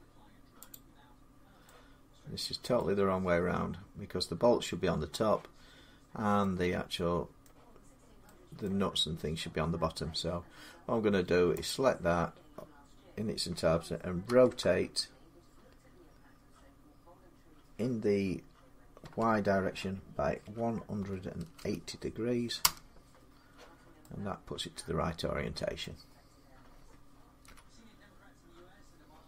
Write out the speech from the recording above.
This is totally the wrong way around, because the bolts should be on the top and the nuts and things should be on the bottom. So what I'm going to do is select that in its entirety and rotate in the Y direction by 180 degrees, and that puts it to the right orientation.